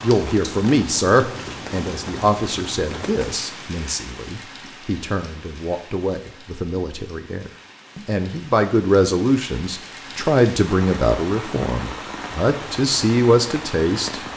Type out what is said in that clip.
"You'll hear from me, sir." And as the officer said this menacingly, he turned and walked away with a military air. And he, by good resolutions, tried to bring about a reform. But to see was to taste,